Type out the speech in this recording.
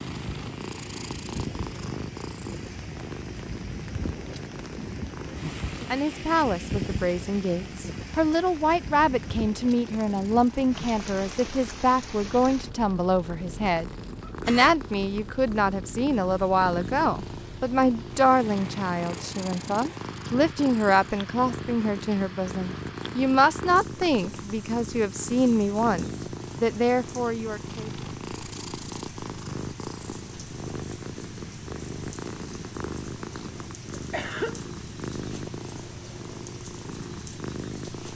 and his palace with the brazen gates. Her little White Rabbit came to meet her in a lumping canter as if his back were going to tumble over his head. "An Adme you could not have seen a little while ago. But my darling child, Shirintha," lifting her up and clasping her to her bosom, "you must not think, because you have seen me once, that therefore you are capable."